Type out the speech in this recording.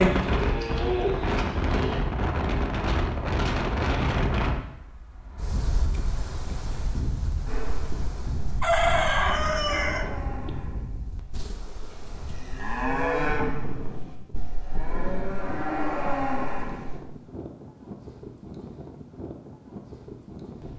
(no speech)